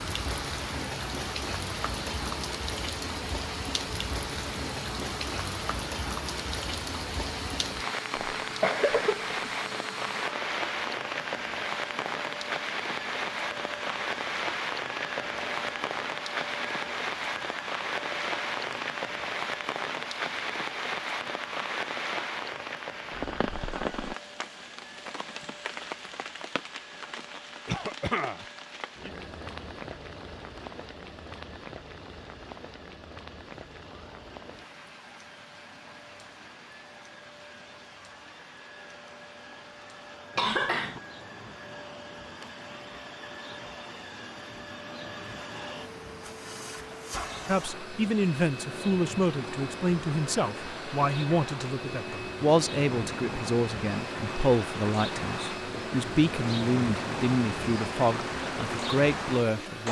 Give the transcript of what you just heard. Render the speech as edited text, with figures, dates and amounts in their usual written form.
Perhaps even invent a foolish motive to explain to himself why he wanted to look at that boat. Was able to grip his oars again and pull for the lighthouse, whose beacon loomed dimly through the fog like a great blur of